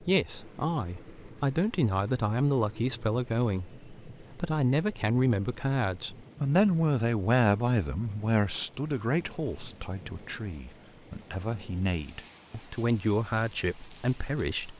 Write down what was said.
"Yes, I. I don't deny that I am the luckiest fellow going. But I never can remember cards." And then were they ware by them where stood a great horse tied to a tree, and ever he neighed. "To endure hardship, and perished.